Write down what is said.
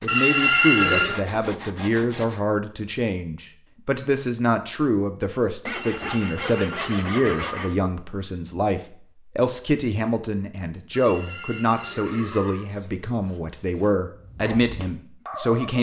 It may be true that the habits of years are hard to change, but this is not true of the first 16 or 17 years of a young person's life. Else Kitty Hamilton and Joe could not so easily have become what they were. Admit him. So he came